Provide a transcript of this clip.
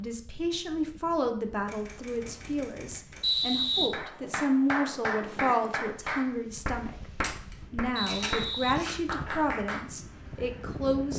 just patiently followed the battle through its feelers and hoped that some morsel would fall to its hungry stomach. Now, with gratitude to Providence, it closed